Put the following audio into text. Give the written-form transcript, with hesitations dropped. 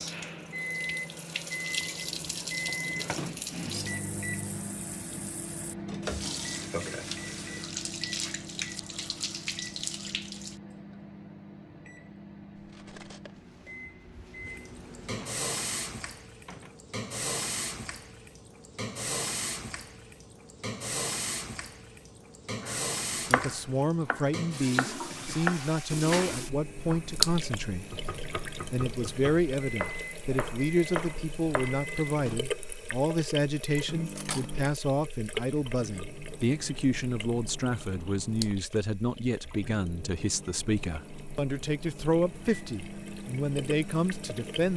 Okay. Like a swarm of frightened bees seemed not to know at what point to concentrate. And it was very evident that if leaders of the people were not provided, all this agitation would pass off in idle buzzing. The execution of Lord Strafford was news that had not yet begun to hiss the Speaker. Undertake to throw up 50, and when the day comes to defend